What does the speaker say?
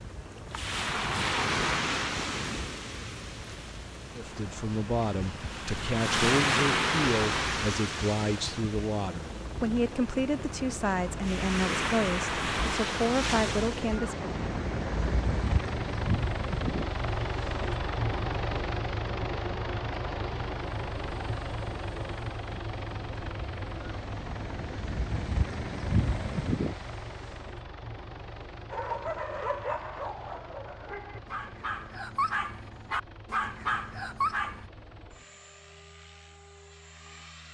Lifted from the bottom to catch over heel as it glides through the water. When he had completed the 2 sides and the end nut was closed, he took 4 or 5 little canvas